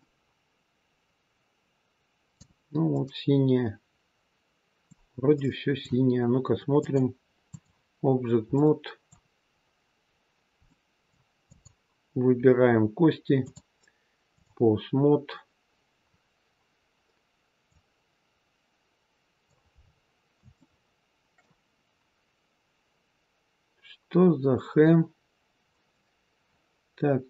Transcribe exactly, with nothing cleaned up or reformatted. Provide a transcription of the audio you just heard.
Ну вот синяя. Вроде все синее. Ну-ка смотрим. Object Mode. Выбираем кости. Pose Mode. Что за хэм? Так,